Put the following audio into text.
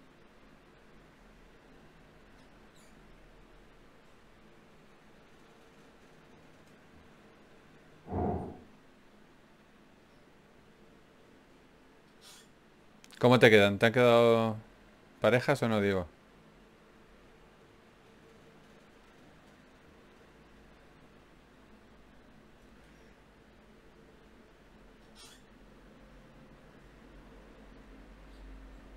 ¿Cómo te quedan? ¿Te han quedado parejas o no, Diego?